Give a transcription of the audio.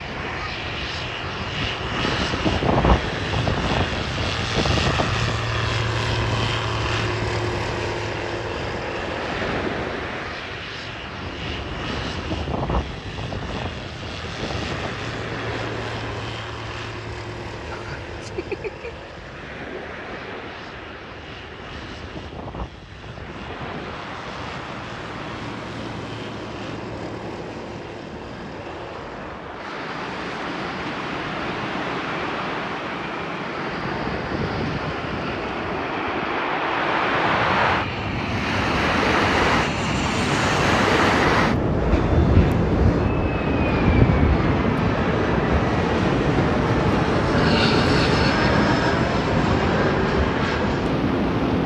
(no speech)